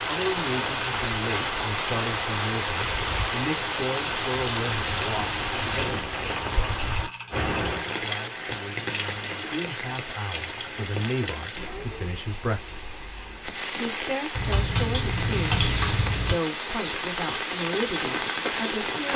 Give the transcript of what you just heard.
Following wages have been late on starting from movement, the next board for a moment walk. 3.5 hours for the nabob to finish his breakfast. She scarce fell short of seeing, though quite without validity, as a clear